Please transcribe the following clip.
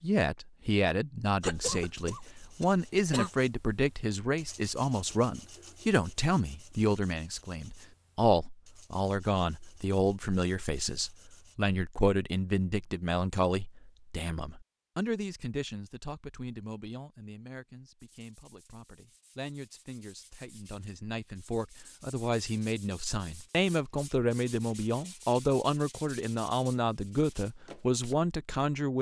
Yet, he added, nodding sagely, one isn't afraid to predict his race is almost run. You don't tell me, the older man exclaimed. All are gone, the old familiar faces, Lanyard quoted in vindictive melancholy. Damn 'em. Under these conditions, the talk between de Morbihan and the Americans became public property. Lanyard's fingers tightened on his knife and fork, otherwise he made no sign. The name of Comte Remy de Morbihan, although unrecorded in the Almanach de Goethe, was one to conjure with